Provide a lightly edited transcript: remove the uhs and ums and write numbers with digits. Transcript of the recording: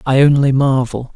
I only marvel.